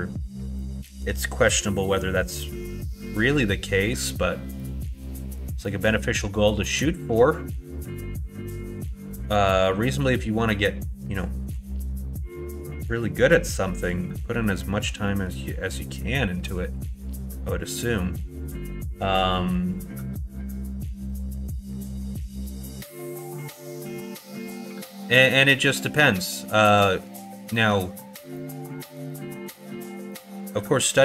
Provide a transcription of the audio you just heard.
it's questionable whether that's really the case, but it's like a beneficial goal to shoot for. Reasonably, if you want to get, you know, really good at something, put in as much time as you can into it, I would assume. And it just depends. Now, of course,